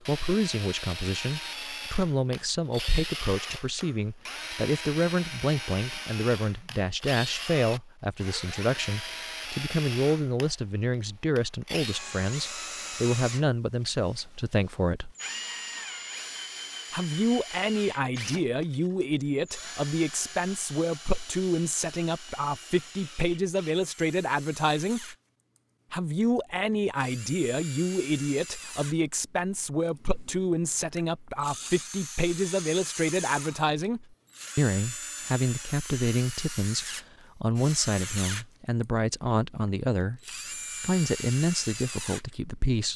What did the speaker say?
While perusing which composition, Twemlow makes some opaque approach to perceiving that if the Reverend blank blank and the Reverend dash dash fail, after this introduction, to become enrolled in the list of Veneering's dearest and oldest friends, they will have none but themselves to thank for it. Have you any idea, you idiot, of the expense we're put to in setting up our 50 pages of illustrated advertising? Have you any idea, you idiot, of the expense we're put to in setting up our 50 pages of illustrated advertising? Veneering, having the captivating Tippins on one side of him and the bride's aunt on the other, finds it immensely difficult to keep the peace.